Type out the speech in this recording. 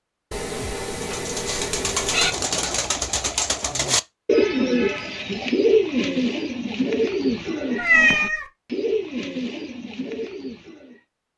(no speech)